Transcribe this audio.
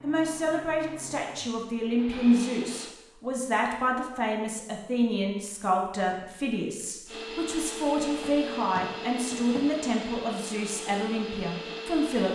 The most celebrated statue of the Olympian Zeus was that by the famous Athenian sculptor Phidias, which was 40 feet high and stood in the temple of Zeus at Olympia from Philip